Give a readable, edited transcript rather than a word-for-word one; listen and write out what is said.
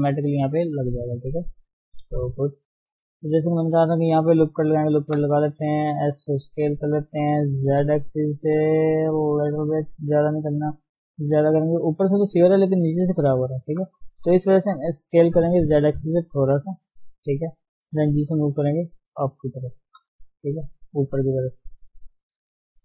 Automatically यहाँ पे लग जाएगा। ठीक है, तो कुछ जैसे मैंने कहा था कि यहाँ पे लूप कट लगाएंगे, लूप कट लगा लेते हैं, एस स्केल कर लेते हैं, जेड एक्सिस से वो ज़्यादा नहीं करना, ज़्यादा करेंगे ऊपर से तो सही हो रहा है लेकिन नीचे से खराब हो रहा है। ठीक है, तो इस वजह से हम स्केल करेंगे जेड एक्सिस से थोड़ा सा। ठीक है, देन जी से मूव करेंगे अप की तरफ। ठीक है, ऊपर की तरफ।